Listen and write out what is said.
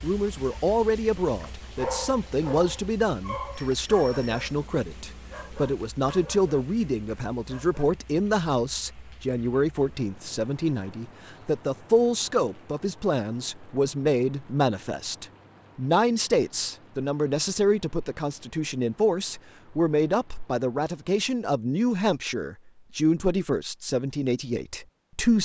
Rumors were already abroad that something was to be done to restore the national credit. But it was not until the reading of Hamilton's report in the House, January 14, 1790, that the full scope of his plans was made manifest. 9 states, the number necessary to put the Constitution in force, were made up by the ratification of New Hampshire, June 21, 1788. 2